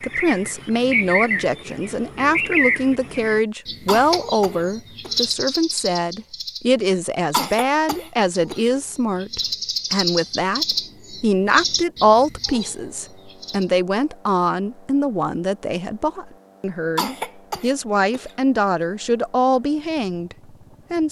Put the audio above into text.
The prince made no objections, and after looking the carriage well over, the servant said, "It is as bad as it is smart." And with that, he knocked it all to pieces, and they went on in the one that they had bought. And heard his wife and daughter should all be hanged.